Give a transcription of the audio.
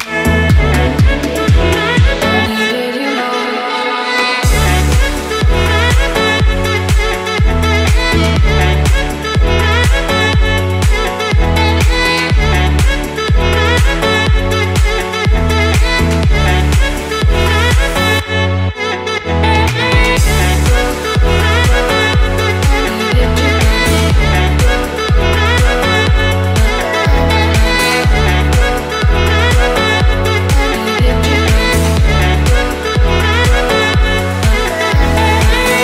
(no speech)